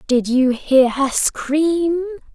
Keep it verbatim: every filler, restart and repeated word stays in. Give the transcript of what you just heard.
Did you hear her scream?